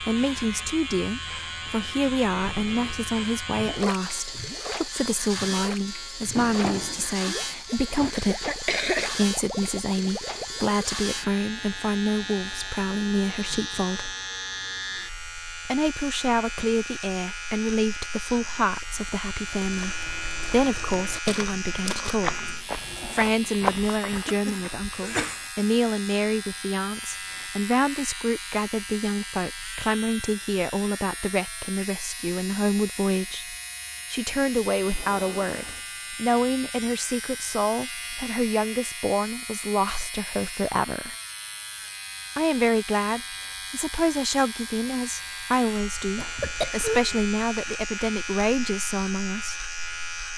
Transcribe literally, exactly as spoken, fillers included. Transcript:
and meeting's too dear, for here we are and Nat is on his way at last. Look for the silver lining, as Marmee used to say, and be comforted, answered Missus Amy, glad to be at home and find no wolves prowling near her sheepfold. An April shower cleared the air and relieved the full hearts of the happy family. Then, of course, everyone began to talk. Franz and Ludmilla in German with Uncle, Emil and Mary with the aunts, and round this group gathered the young folk, clamouring to hear all about the wreck and the rescue and the homeward voyage. She turned away without a word, knowing in her secret soul that her youngest born was lost to her forever. I am very glad, and suppose I shall give in, as I always do, especially now that the epidemic rages so among us.